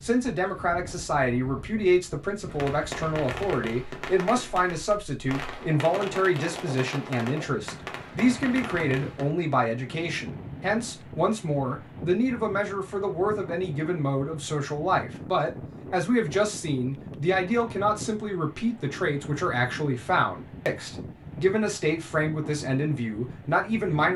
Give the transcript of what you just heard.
Since a democratic society repudiates the principle of external authority, it must find a substitute in voluntary disposition and interest. These can be created only by education. Hence, once more, the need of a measure for the worth of any given mode of social life. But, as we have just seen, the ideal cannot simply repeat the traits which are actually found. Given a state framed with this end in view, not even minor